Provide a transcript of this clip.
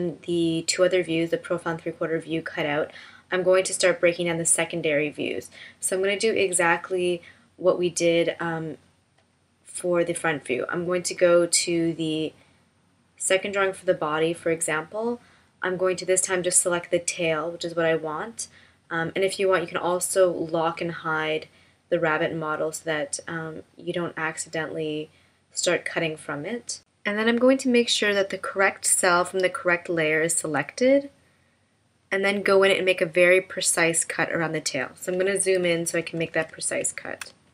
the two other views, the profile and 3/4 view cut out, I'm going to start breaking down the secondary views. So I'm going to do exactly what we did for the front view. I'm going to go to the second drawing for the body, for example. I'm going to this time just select the tail, which is what I want. And if you want, you can also lock and hide the rabbit model so that you don't accidentally start cutting from it. And then I'm going to make sure that the correct cell from the correct layer is selected, and then go in and make a very precise cut around the tail. So I'm going to zoom in so I can make that precise cut.